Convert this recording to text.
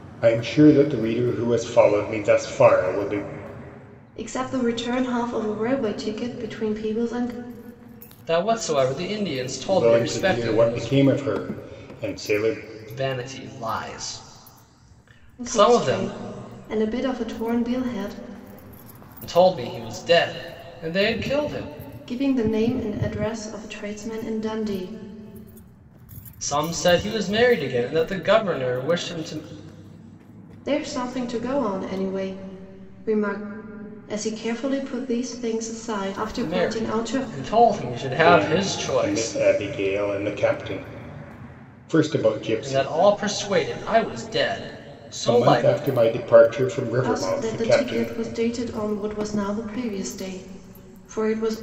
I am sure that the reader who has followed me thus far will be... Except the return half of a railway ticket between Peebles and... That whatsoever the Indians told me respected what became of her, and Sailor... Vanity, lies. Some of them... And a bit of a torn billhead. Told me he was dead, and they had killed him. Giving the name and address of a tradesman in Dundee. Some said he was married again, and that the governor wished him to... There's something to go on, anyway, remarked, as he carefully put these things aside after pointing out to... And told him he should have his choice. Miss Abigail and the captain. First about Gypsy. And that all persuaded I was dead. So a month after my departure from Rivermouth, the captain... that the ticket was dated on what was now the previous day, for it was